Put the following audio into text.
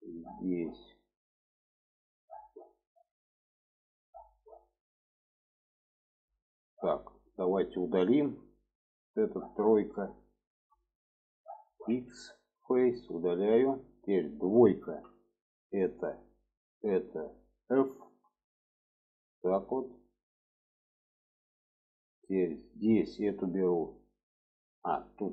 здесь. Так, давайте удалим этот тройка. X-Face удаляю. Теперь двойка. Это F. Так вот. Теперь здесь эту беру. Тут